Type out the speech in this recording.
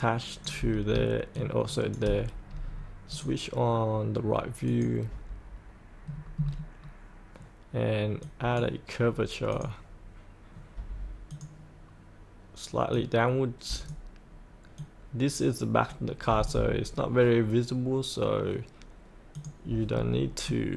attached to there, and also there. Switch on the right view and add a curvature slightly downwards. This is the back of the car, so it's not very visible, so you don't need to